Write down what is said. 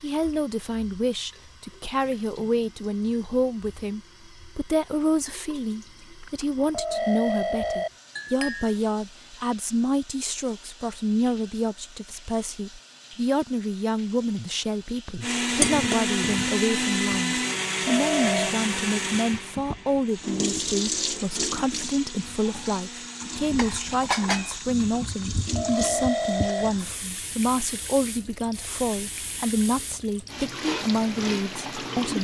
He held no defined wish to carry her away to a new home with him, but there arose a feeling that he wanted to know her better. Yard by yard, Ab's mighty strokes brought him nearer the object of his pursuit. The ordinary young woman of the Shell people did not worry them away from land. The men began to make men far older than these two, most confident and full of life. It came most striking in spring and autumn, and was something wonderful. The mast had already begun to fall, and the nuts lay thickly among the leaves. Autumn